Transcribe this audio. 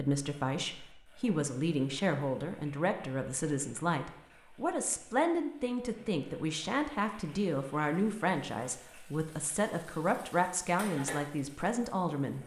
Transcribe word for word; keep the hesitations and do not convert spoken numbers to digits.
Mister Fyshe. He was a leading shareholder and director of the Citizens Light. What a splendid thing to think that we shan't have to deal for our new franchise with a set of corrupt rapscallions like these present aldermen.